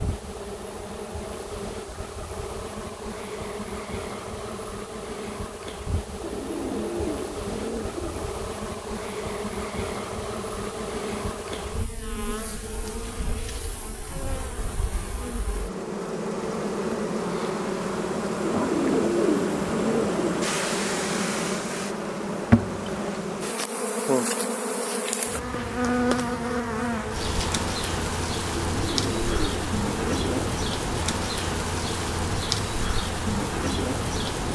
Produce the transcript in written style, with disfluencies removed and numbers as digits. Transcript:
(no speech)